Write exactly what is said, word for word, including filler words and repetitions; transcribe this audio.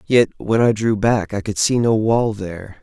Yet when I drew back, I could see no wall there.